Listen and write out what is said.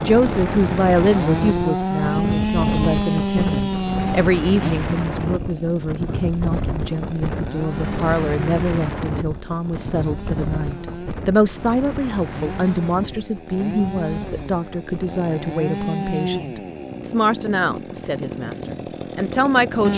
Joseph, whose violin was useless now, was not the less in attendance. Every evening when his work was over he came knocking gently at the door of the parlor and never left until Tom was settled for the night. The most silently helpful, undemonstrative being he was that doctor could desire to wait upon patient. "Miss Marston out," said his master, "and tell my coach